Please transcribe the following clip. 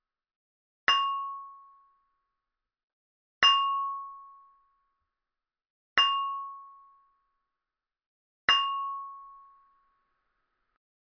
(no speech)